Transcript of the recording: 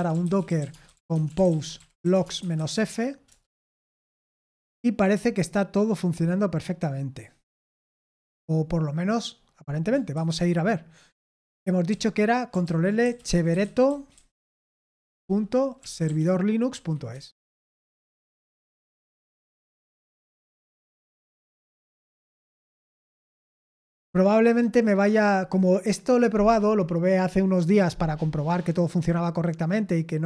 a un docker compose logs-f y parece que está todo funcionando perfectamente. O por lo menos, aparentemente. Vamos a ir a ver. Hemos dicho que era control-L chevereto.servidorlinux.es. Probablemente me vaya, como esto lo he probado, lo probé hace unos días para comprobar que todo funcionaba correctamente y que no